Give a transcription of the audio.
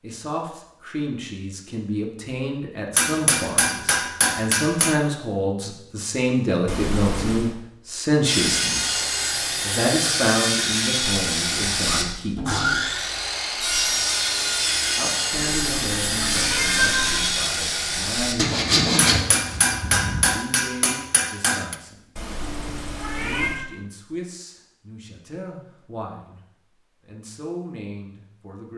A soft cream cheese can be obtained at some farms and sometimes holds the same delicate melting sensuousness that is found in the poems of John Keats. Outstanding American Aged in Swiss Neuchâtel wine, and so named for the